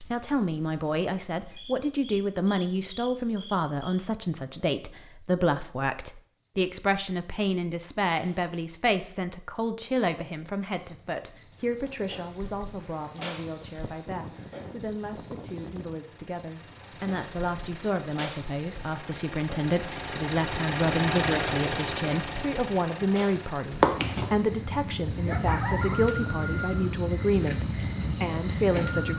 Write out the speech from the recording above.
"Now tell me, my boy," I said, "what did you do with the money you stole from your father on such and such a date?" The bluff worked. The expression of pain and despair in Beverly's face sent a cold chill over him from head to foot. Here Patricia was also brought in a wheelchair by Beth, who then left the two invalids together. "And that's the last you saw of them, I suppose?" asked the superintendent, with his left hand rubbing vigorously at his chin. Of one of the married parties, and the detection in the fact of the guilty party by mutual agreement, and, failing such